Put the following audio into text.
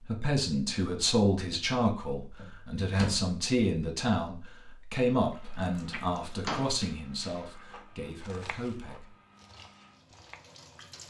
A peasant who had sold his charcoal and had had some tea in the town came up and, after crossing himself, gave her a kopeck.